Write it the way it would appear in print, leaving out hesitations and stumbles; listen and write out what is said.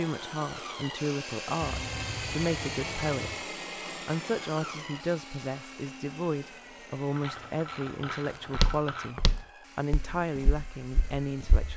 too much heart and too little art to make a good poet, and such art as he does possess is devoid of almost every intellectual quality, and entirely lacking any intellectual